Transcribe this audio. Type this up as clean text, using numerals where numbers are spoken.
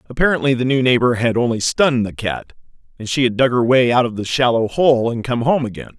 Apparently, the new neighbor had only stunned the cat, and she had dug her way out of the shallow hole and come home again.